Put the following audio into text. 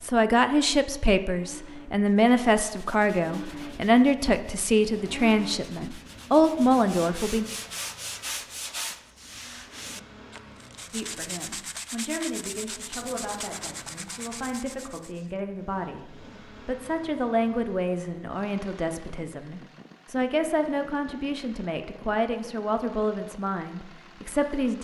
So I got his ship's papers and the manifest of cargo, and undertook to see to the transshipment. Old Mullendorf will be deep for him. When Germany begins to trouble about that destiny, he will find difficulty in getting the body. But such are the languid ways of an Oriental despotism. So I guess I have no contribution to make to quieting Sir Walter Bullivant's mind, except that he's